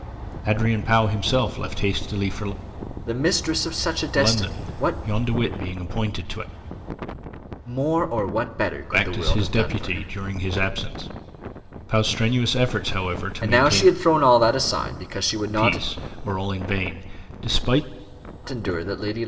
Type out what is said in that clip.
Adrian Pow himself left hastily for the mistress of such a destiny. London, what? John de Witt being appointed to it. More or what better could act as his deputy during his absence. Pow's strenuous efforts, however, to and now she had thrown all that aside because she would not peace were all in vain, despite endure that Lady